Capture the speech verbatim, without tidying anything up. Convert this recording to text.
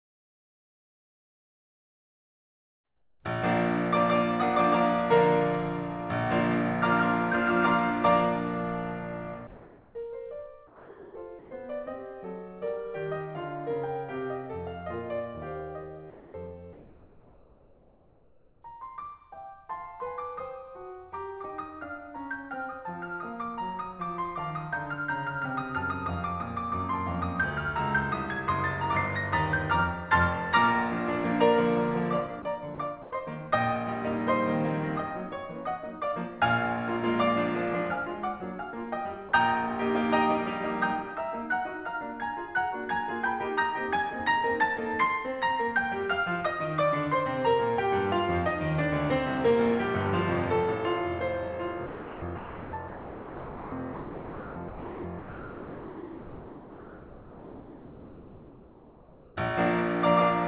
(no speech)